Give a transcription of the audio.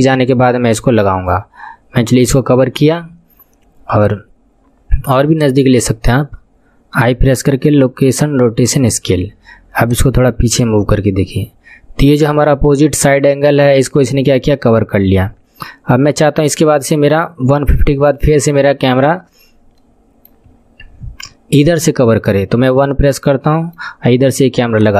जाने के बाद मैं इसको लगाऊंगा। मैं चलिए इसको कवर किया और भी नज़दीक ले सकते हैं आप। आई प्रेस करके लोकेशन रोटेशन स्केल, अब इसको थोड़ा पीछे मूव करके देखिए। तो ये जो हमारा अपोजिट साइड एंगल है इसको इसने क्या किया, कवर कर लिया। अब मैं चाहता हूँ इसके बाद से मेरा 150 के बाद फिर से मेरा कैमरा इधर से कवर करे, तो मैं 1 प्रेस करता हूँ, इधर से कैमरा लगा